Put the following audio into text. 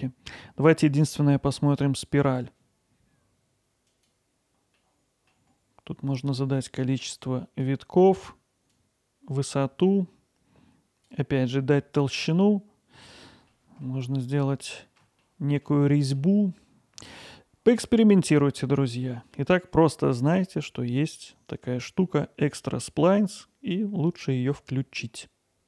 Давайте единственное посмотрим спираль. Тут можно задать количество витков, высоту, опять же дать толщину. Можно сделать некую резьбу. Поэкспериментируйте, друзья. Итак, просто знайте, что есть такая штука Extra Splines, и лучше ее включить.